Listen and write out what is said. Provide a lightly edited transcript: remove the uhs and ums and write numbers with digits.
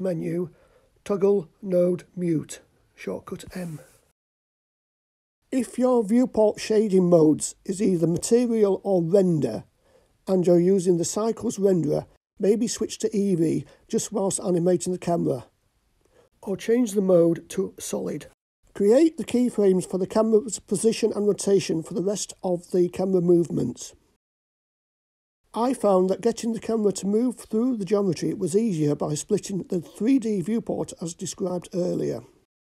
menu, toggle node mute, shortcut M. If your viewport shading modes is either material or render, and you're using the Cycles renderer, maybe switch to Eevee just whilst animating the camera, or change the mode to solid. Create the keyframes for the camera's position and rotation for the rest of the camera movements. I found that getting the camera to move through the geometry was easier by splitting the 3D viewport as described earlier.